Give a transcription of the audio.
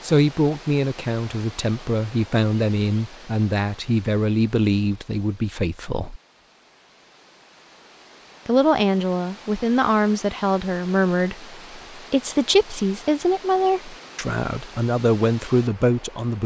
So he brought me an account of the temper he found them in, and that he verily believed they would be faithful. The little Angela, within the arms that held her, murmured, "It's the gypsies, isn't it, Mother?" Shroud, another went through the boat on the